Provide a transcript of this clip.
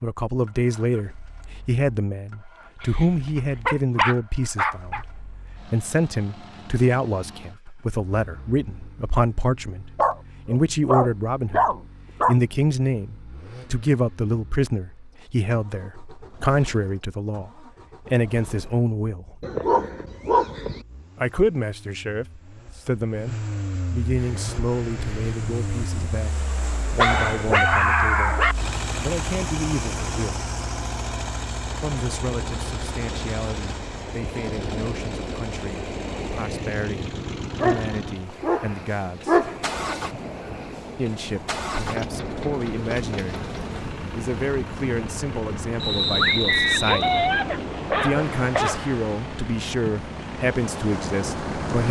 But a couple of days later, he had the man, to whom he had given the gold pieces, found, and sent him to the outlaws' camp with a letter written upon parchment, in which he ordered Robin Hood, in the king's name, to give up the little prisoner he held there, contrary to the law, and against his own will. "I could, Master Sheriff," said the man, beginning slowly to lay the gold pieces back, one by one upon the table. "But I can't believe it for real." From this relative substantiality, they fade into notions of country, prosperity, humanity, and the gods. Kinship, perhaps wholly imaginary, is a very clear and simple example of ideal society. The unconscious hero, to be sure, happens to exist, but